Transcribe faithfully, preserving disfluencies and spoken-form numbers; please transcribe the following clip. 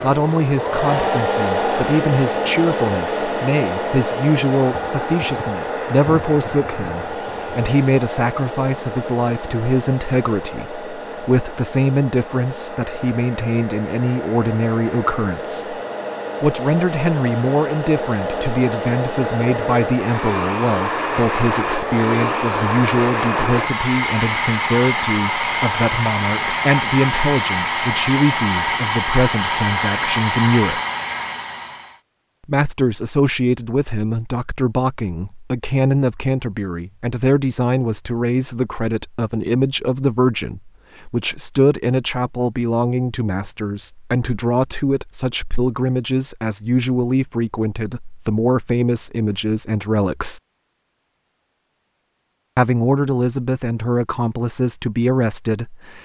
Not only his constancy, but even his cheerfulness, nay, his usual facetiousness, never forsook him, and he made a sacrifice of his life to his integrity, with the same indifference that he maintained in any ordinary occurrence. What rendered Henry more indifferent to the advances made by the Emperor was, both his experience of the usual duplicity and insincerity of that monarch, and the intelligence which he received of the present transactions in Europe. Masters associated with him Doctor Bocking, a canon of Canterbury, and their design was to raise the credit of an image of the Virgin, which stood in a chapel belonging to Masters, and to draw to it such pilgrimages as usually frequented the more famous images and relics. Having ordered Elizabeth and her accomplices to be arrested,